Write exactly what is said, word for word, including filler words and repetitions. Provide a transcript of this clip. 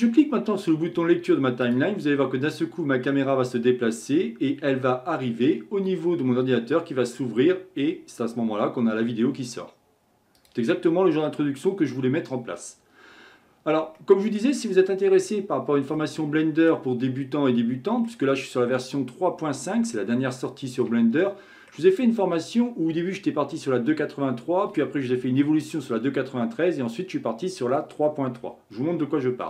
Je clique maintenant sur le bouton lecture de ma timeline, vous allez voir que d'un seul coup ma caméra va se déplacer et elle va arriver au niveau de mon ordinateur qui va s'ouvrir et c'est à ce moment-là qu'on a la vidéo qui sort. C'est exactement le genre d'introduction que je voulais mettre en place. Alors, comme je vous disais, si vous êtes intéressé par rapport à une formation Blender pour débutants et débutantes, puisque là je suis sur la version trois point cinq, c'est la dernière sortie sur Blender, je vous ai fait une formation où au début j'étais parti sur la deux point quatre-vingt-trois, puis après j'ai fait une évolution sur la deux point quatre-vingt-treize et ensuite je suis parti sur la trois point trois. Je vous montre de quoi je parle.